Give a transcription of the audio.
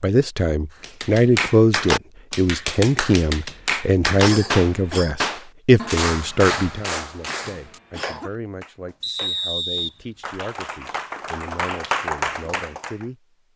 By this time, night had closed in. It was 10 p.m. and time to think of rest. If they were to start Bee Times next day, I should very much like to see how they teach geography in the normal school of Melbourne City